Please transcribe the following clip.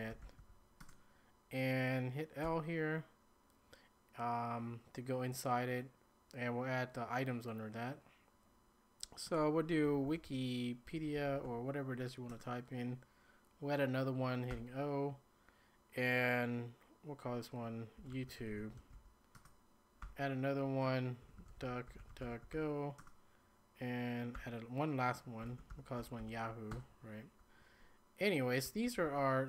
and hit L here to go inside it, and we'll add the items under that. So we'll do Wikipedia or whatever it is you want to type in. We'll add another one hitting O, and we'll call this one YouTube. Add another one, DuckDuckGo, and add one last one. We'll call this one Yahoo, right? Anyways, these are our